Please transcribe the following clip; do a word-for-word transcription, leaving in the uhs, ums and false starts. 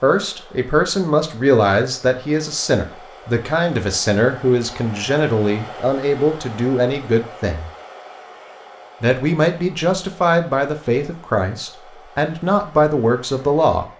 First, a person must realize that he is a sinner, the kind of a sinner who is congenitally unable to do any good thing. That we might be justified by the faith of Christ, and not by the works of the law,